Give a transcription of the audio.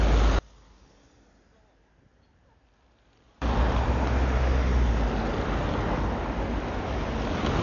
(no speech)